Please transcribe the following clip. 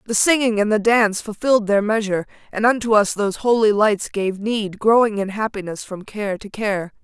The singing and the dance fulfilled their measure, and unto us those holy lights gave need, growing in happiness from care to care.